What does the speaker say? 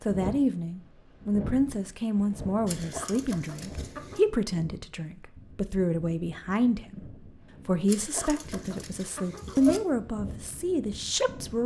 So that evening, when the princess came once more with her sleeping drink, he pretended to drink, but threw it away behind him, for he suspected that it was asleep. When they were above the sea, the ships were